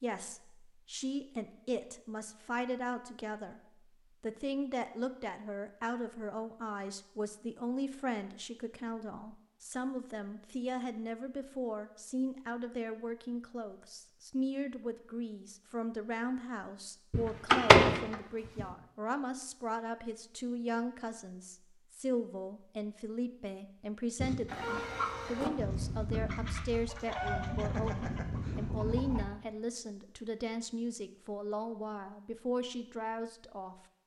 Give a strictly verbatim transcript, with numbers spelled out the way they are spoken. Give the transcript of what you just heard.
Yes, she and it must fight it out together. The thing that looked at her out of her own eyes was the only friend she could count on. Some of them Thea had never before seen out of their working clothes, smeared with grease from the roundhouse or clay from the brickyard. Ramas brought up his two young cousins, Silvo and Felipe, and presented them. The windows of their upstairs bedroom were open, and Paulina had listened to the dance music for a long while before she drowsed off.